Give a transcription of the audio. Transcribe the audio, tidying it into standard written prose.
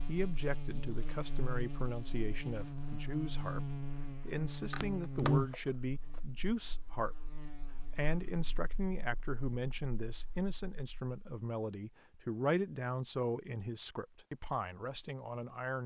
He objected to the customary pronunciation of Jew's harp, insisting that the word should be juice harp, and instructing the actor who mentioned this innocent instrument of melody to write it down so in his script. A pine resting on an iron